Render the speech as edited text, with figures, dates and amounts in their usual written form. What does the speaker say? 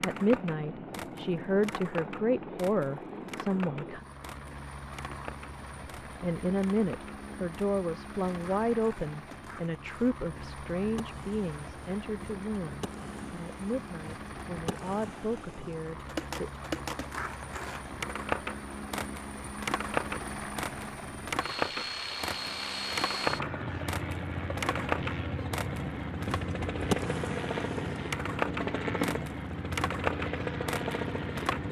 At midnight, she heard to her great horror someone come, and in a minute her door was flung wide open, and a troop of strange beings entered the room. And at midnight, when the odd folk appeared,